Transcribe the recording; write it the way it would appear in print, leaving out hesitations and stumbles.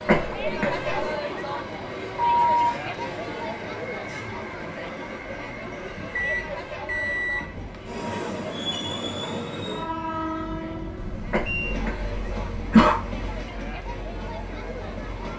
(no speech)